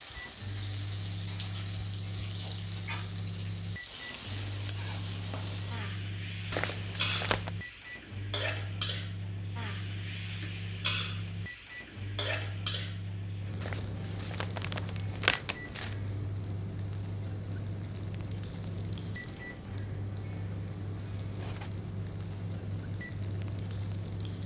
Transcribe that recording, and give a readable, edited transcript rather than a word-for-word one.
(no speech)